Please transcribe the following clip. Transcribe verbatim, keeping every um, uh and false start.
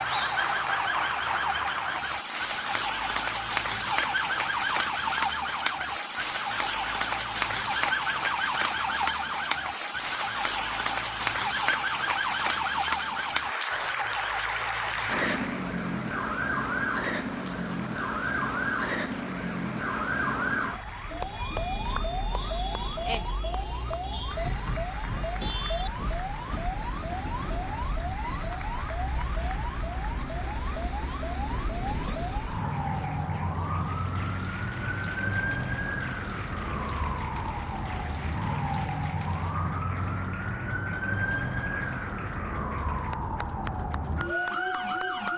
(no speech)